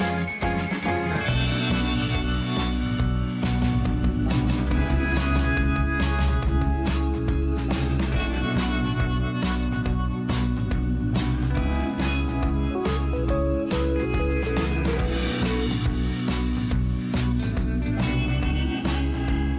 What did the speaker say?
(no speech)